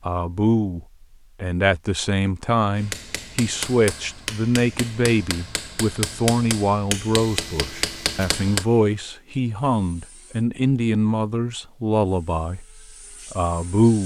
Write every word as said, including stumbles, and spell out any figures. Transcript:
Abu, and at the same time, he switched the naked baby with a thorny wild rosebush. Laughing voice, he hummed an Indian mother's lullaby. Abu.